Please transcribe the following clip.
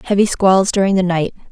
Heavy squalls during the night,